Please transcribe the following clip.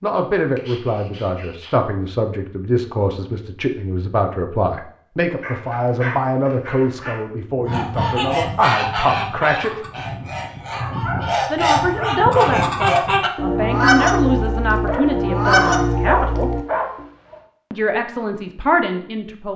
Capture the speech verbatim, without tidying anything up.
"Not a bit of it," replied the Dodger, stopping the subject of discourse as Mister Chitling was about to reply. "Make up the files and buy another coal scuttle before you dump another. I'll pop Cratchit." "Then offer him double that sum. A banker never loses an opportunity of doubling his capital." "Your Excellency's pardon," interposed